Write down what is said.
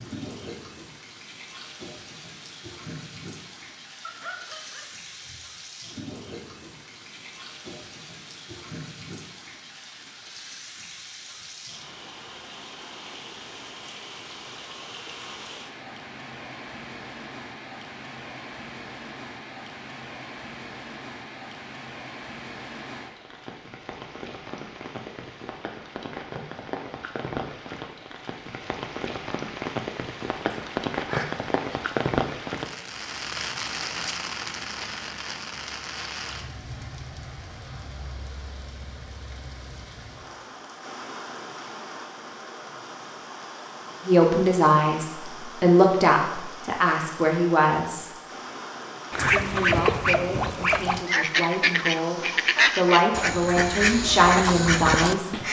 He opened his eyes and looked up to ask where he was. Simply well fitted and painted with white and gold, the light of the lantern shining in his eyes